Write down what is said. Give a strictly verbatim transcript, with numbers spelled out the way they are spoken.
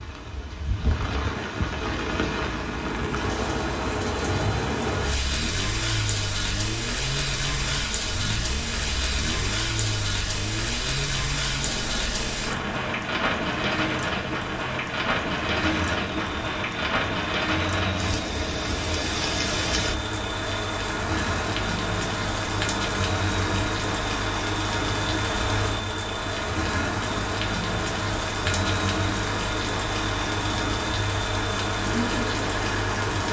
(no speech)